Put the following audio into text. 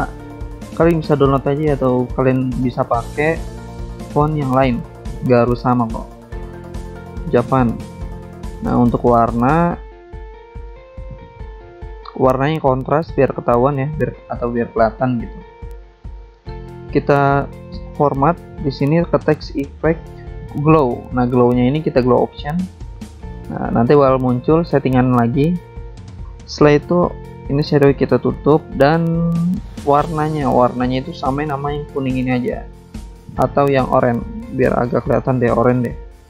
kalian bisa download aja atau kalian bisa pakai font yang lain, gak harus sama kok. Japan. Nah untuk warnanya kontras biar ketahuan ya, biar kelihatan gitu. Kita format di sini ke text effect glow. Nah glownya ini kita glow option. Nah nanti bakal muncul settingan lagi. Setelah itu ini shadow kita tutup, dan warnanya itu sama nama yang kuning ini aja atau yang oranye biar agak kelihatan deh oranye deh.